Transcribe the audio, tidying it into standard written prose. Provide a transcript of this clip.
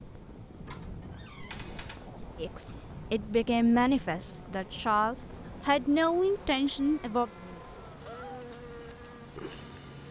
weeks, it became manifest that Charles had no intention of